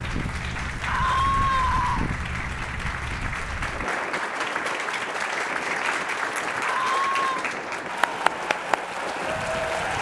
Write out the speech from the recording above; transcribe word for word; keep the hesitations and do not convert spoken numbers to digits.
(no speech)